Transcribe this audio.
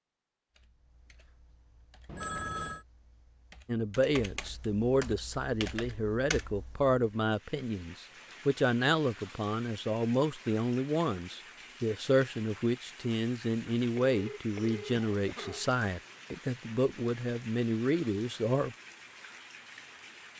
in abeyance the more decidedly heretical part of my opinions, which I now look upon as almost the only ones, the assertion of which tends in any way to regenerate society. That the book would have many readers, or